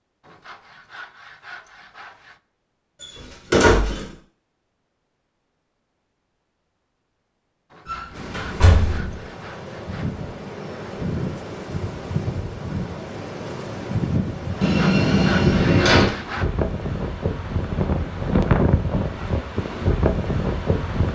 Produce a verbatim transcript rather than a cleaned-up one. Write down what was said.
(no speech)